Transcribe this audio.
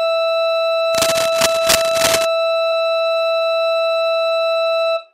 (no speech)